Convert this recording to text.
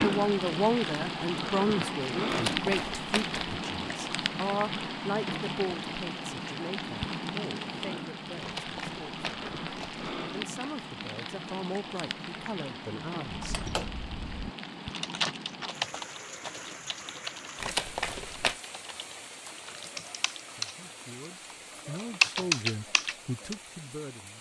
The Wonga Wonga and bronze-wing, great fruit pigeons, are, like the bald pigs of Jamaica, all favourite birds for sport. And some of the birds are far more brightly coloured than ours. An old soldier who took to birding